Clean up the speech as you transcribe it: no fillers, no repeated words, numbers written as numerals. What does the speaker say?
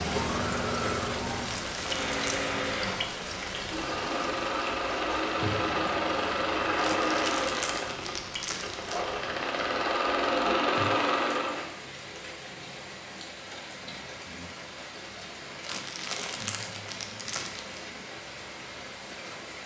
(no speech)